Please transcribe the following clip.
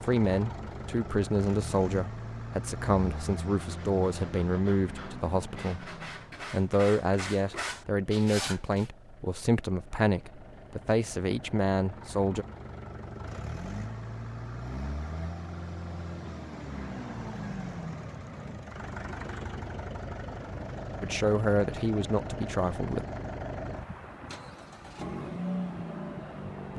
3 men, 2 prisoners and a soldier, had succumbed since Rufus Dawes had been removed to the hospital, and though as yet there had been no complaint or symptom of panic, the face of each man, soldier, would show her that he was not to be trifled with.